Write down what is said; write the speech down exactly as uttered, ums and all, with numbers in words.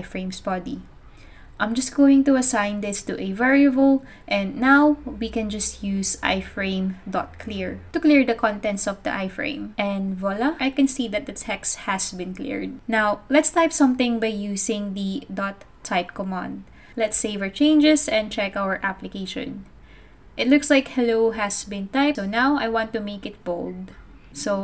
iframes body. I'm just going to assign this to a variable, and now we can just use iframe.clear to clear the contents of the iframe. And voila, I can see that the text has been cleared. Now, let's type something by using the .type command. Let's save our changes and check our application. It looks like hello has been typed, so now I want to make it bold. So